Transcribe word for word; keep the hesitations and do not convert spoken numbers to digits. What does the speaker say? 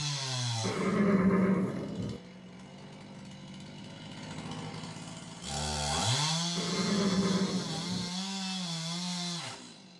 (no speech)